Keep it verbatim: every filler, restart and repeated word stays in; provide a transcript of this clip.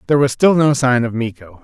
There was still no sign of Miko.